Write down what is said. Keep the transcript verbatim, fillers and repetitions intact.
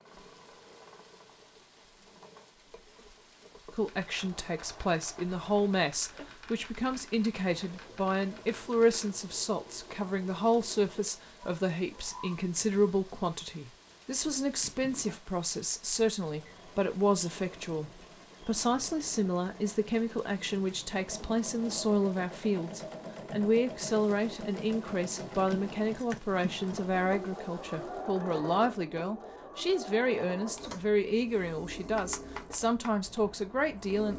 Action takes place in the whole mass, which becomes indicated by an efflorescence of salts covering the whole surface of the heaps in considerable quantity. This was an expensive process, certainly, but it was effectual. Precisely similar is the chemical action which takes place in the soil of our fields, and we accelerate and increase it by the mechanical operations of our agriculture. Call her a lively girl. She is very earnest, very eager in all she does, sometimes talks a great deal, and